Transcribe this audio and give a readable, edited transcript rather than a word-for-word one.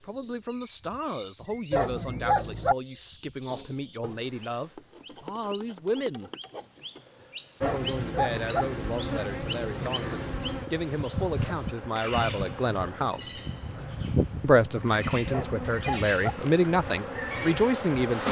Probably from the stars. The whole universe undoubtedly saw you skipping off to meet your lady love. Ah, these women. Before going to bed, I wrote a love letter to Larry Donovan, giving him a full account of my arrival at Glenarm House. Abreast of my acquaintance with Hurt and Larry, omitting nothing, rejoicing even